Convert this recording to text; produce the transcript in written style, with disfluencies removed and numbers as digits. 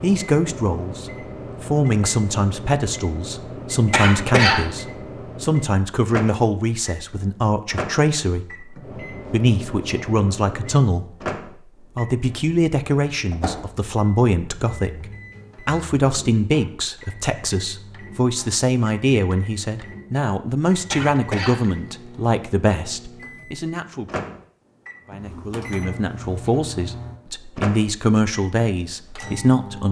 These ghost rolls, forming sometimes pedestals, sometimes canopies, sometimes covering the whole recess with an arch of tracery, beneath which it runs like a tunnel, are the peculiar decorations of the flamboyant Gothic. Alfred Austin Biggs of Texas voiced the same idea when he said, "Now, the most tyrannical government, like the best, is a natural problem by an equilibrium of natural forces. In these commercial days, it's not